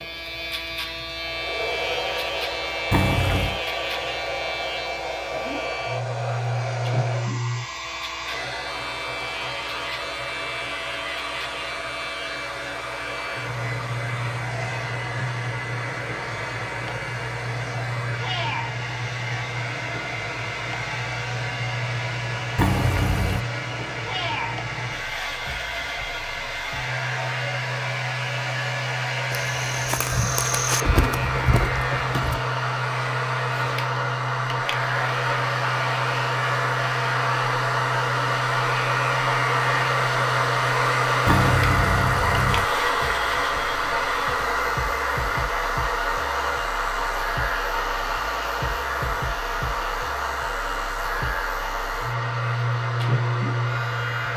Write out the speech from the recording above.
(no speech)